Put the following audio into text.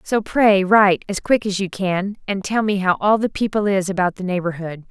So pray, write as quick as you can, and tell me how all the people is about the neighborhood.